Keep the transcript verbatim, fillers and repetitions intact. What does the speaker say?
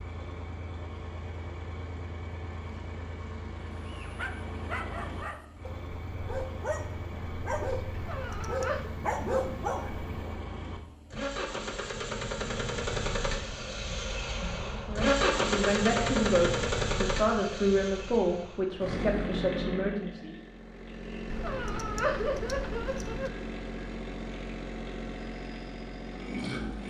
He went back to the boat. His father threw him a pole, which was kept for such emergencies.